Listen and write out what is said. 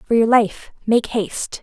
for your life, make haste.